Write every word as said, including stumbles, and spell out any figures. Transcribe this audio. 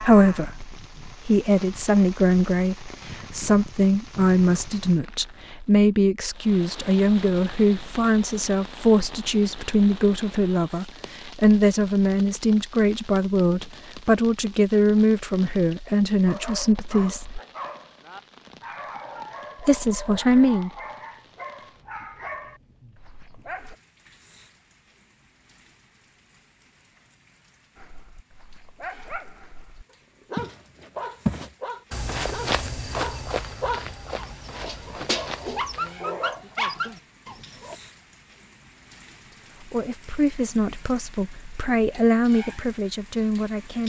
However, he added, suddenly growing grave, something I must admit may be excused. A young girl who finds herself forced to choose between the guilt of her lover and that of a man is deemed great by the world, but altogether removed from her and her natural sympathies. This is what I mean. Or if proof is not possible, pray allow me the privilege of doing what I can